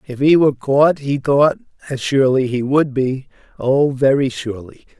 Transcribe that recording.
If he were caught, he thought, as surely he would be, oh, very surely,